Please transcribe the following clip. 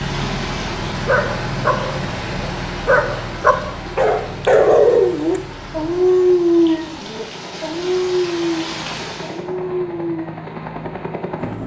(no speech)